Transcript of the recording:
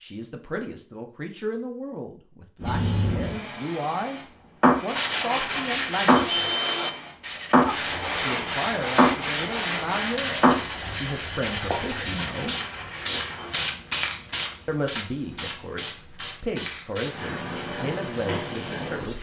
She is the prettiest little creature in the world, with black hair, blue eyes, what softly and languid. She is fire activator and not here. She has framed her fish, you know. There must be, of course, pigs, for instance, painted red with the turtles